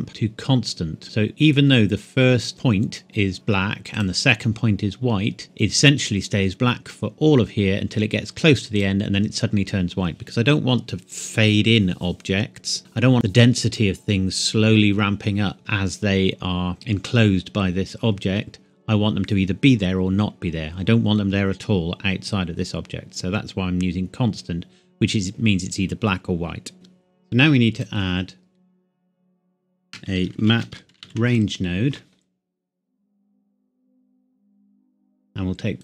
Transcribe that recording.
to constant. So even though the first point is black and the second point is white, it essentially stays black for all of here until it gets close to the end, and then it suddenly turns white, because I don't want to fade in objects. I don't want the density of things slowly ramping up as they are enclosed by this object. I want them to either be there or not be there. I don't want them there at all outside of this object. So that's why I'm using constant, which means it's either black or white. So now we need to add a map range node, and we'll take